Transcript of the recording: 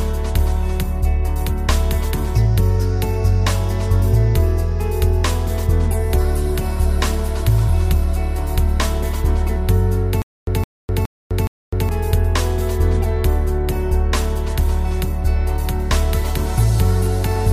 (no speech)